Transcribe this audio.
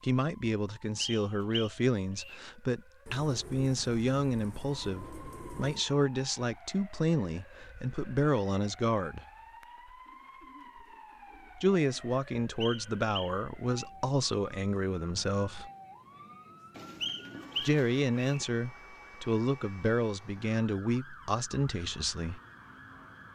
He might be able to conceal her real feelings, but Alice, being so young and impulsive, might show her dislike too plainly and put Beryl on his guard. Julius, walking towards the bower, was also angry with himself. Jerry, in answer to a look of Beryl's, began to weep ostentatiously.